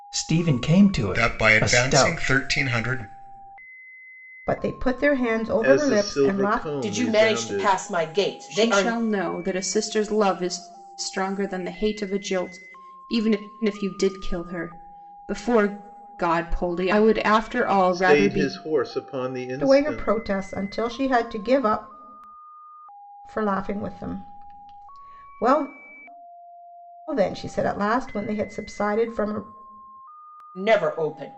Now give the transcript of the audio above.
Stephen came to it, that by advancing 1,300... But they put their hands over their lips and laughed. Did you manage to pass my gate? She shall know that a sister's love is stronger than the hate of a jilt, even if you did kill her. Before God, Poldie, I would after all rather be... his horse upon the instant. Away her protests until she had to give up for laughing with them. Well then, she said at last, when they had subsided from her... Never open.